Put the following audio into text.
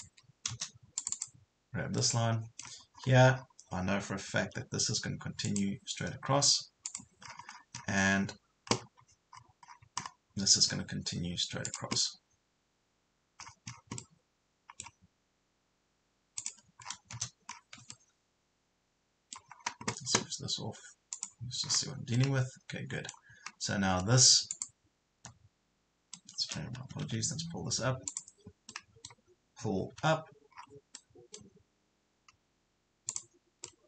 grab this line here. I know for a fact that this is going to continue straight across, and this is going to continue straight across. Let's use this off. Let's just see what I'm dealing with. Okay, good. So now this, let's change my apologies, let's pull this up, pull up,